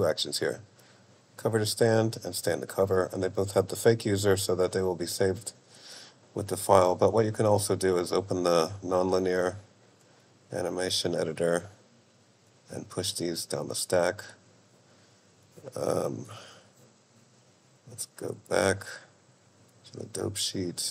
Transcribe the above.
actions here. Cover to stand and stand to cover, and they both have the fake user so that they will be saved with the file. But what you can also do is open the nonlinear animation editor and push these down the stack. Let's go back to the dope sheet.